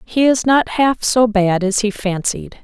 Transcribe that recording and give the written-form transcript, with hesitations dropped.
He is not half so bad as he fancied.